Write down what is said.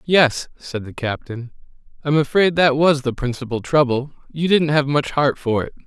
"Yes," said the captain. "I'm afraid that was the principal trouble. You didn't have much heart for it."